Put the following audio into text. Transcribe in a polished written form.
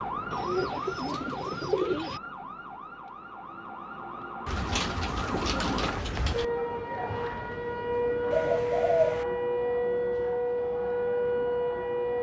(no speech)